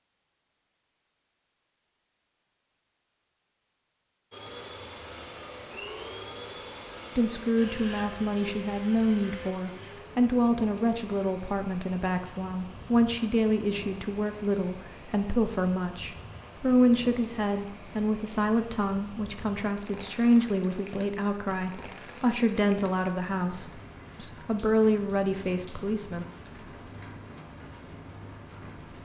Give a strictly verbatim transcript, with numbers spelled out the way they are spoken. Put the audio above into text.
been screwed to amass money she had no need for, and dwelt in a wretched little apartment in a back slum, whence she daily issued to work little and pilfer much. Berwin shook his head, and with a silent tongue, which contrasted strangely with his late outcry, ushered Denzil out of the house. A burly, ruddy-faced policeman.